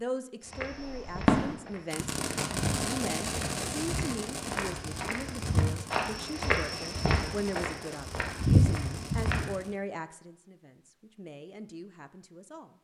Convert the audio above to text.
Those extraordinary accidents and events you men seem to me to be as legitimate materials which you should work with when there was a good object using them as the ordinary accidents and events which may and do happen to us all.